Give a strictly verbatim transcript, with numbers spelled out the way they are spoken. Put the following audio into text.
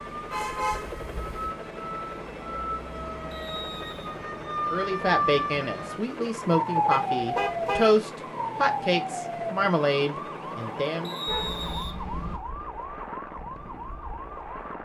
Early fat bacon and sweetly smoking coffee, toast, hot cakes, marmalade, and damn...